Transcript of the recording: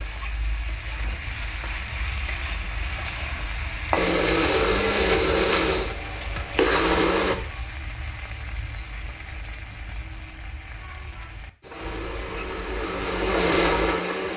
(no speech)